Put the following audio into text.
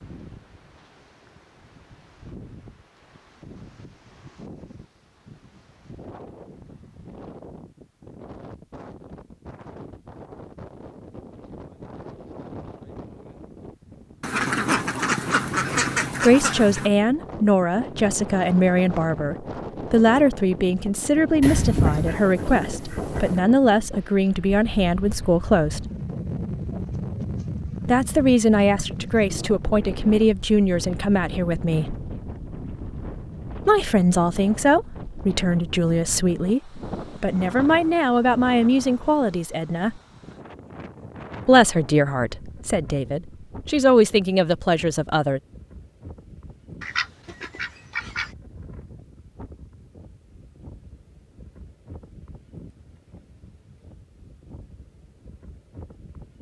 Grace chose Anne, Nora, Jessica, and Marion Barber, the latter three being considerably mystified at her request, but nonetheless agreeing to be on hand when school closed. That's the reason I asked Grace to appoint a committee of juniors and come out here with me. My friends all think so, returned Julia sweetly. But never mind now about my amusing qualities, Edna. Bless her dear heart, said David. She's always thinking of the pleasures of others.